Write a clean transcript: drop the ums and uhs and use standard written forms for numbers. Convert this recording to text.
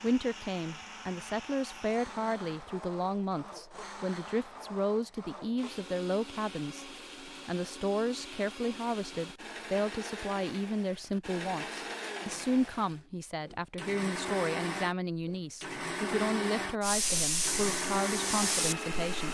Winter came, and the settlers fared hardly through the long months when the drifts rose to the eaves of their low cabins, and the stores, carefully harvested, failed to supply even their simple wants. "He'll soon come," he said, after hearing the story and examining Eunice, who could only lift her eyes to him, full of childish confidence and patience.